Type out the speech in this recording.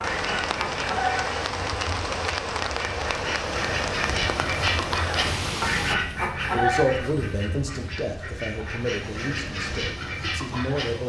The result would have been instant death if I had committed the least mistake. It's ignored